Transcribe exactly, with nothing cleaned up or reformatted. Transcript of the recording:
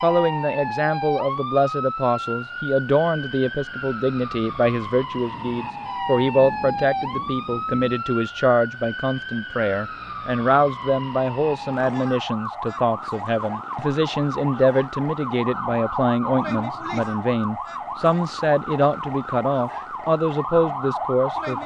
Following the example of the blessed apostles, he adorned the episcopal dignity by his virtuous deeds, for he both protected the people committed to his charge by constant prayer, and roused them by wholesome admonitions to thoughts of heaven. Physicians endeavored to mitigate it by applying ointments, but in vain. Some said it ought to be cut off, others opposed this course for